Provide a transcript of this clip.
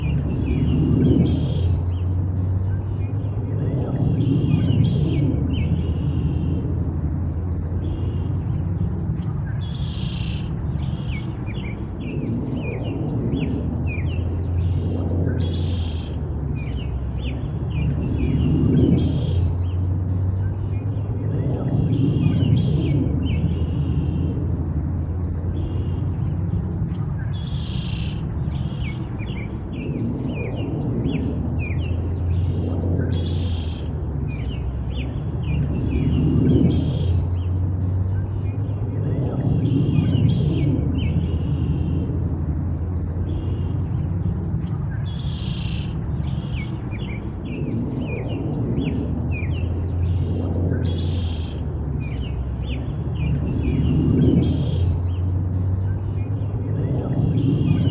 (no speech)